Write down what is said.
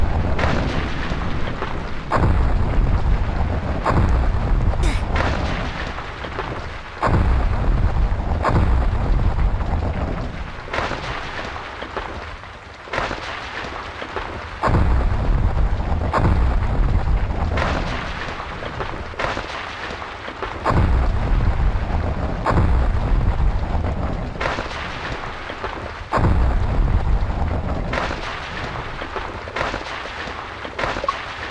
(no speech)